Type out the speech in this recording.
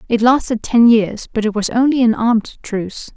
It lasted 10 years, but it was only an armed truce.